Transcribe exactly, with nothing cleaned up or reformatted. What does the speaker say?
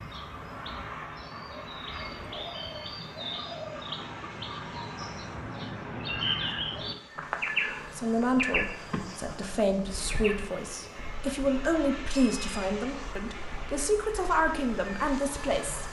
It's on the mantel, said the faint, sweet voice. If you will only please to find them, the secrets of our kingdom and this place.